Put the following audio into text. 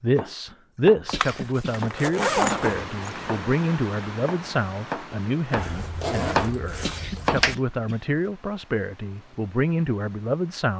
This, coupled with our material prosperity, will bring into our beloved South a new heaven and a new earth. Coupled with our material prosperity, will bring into our beloved South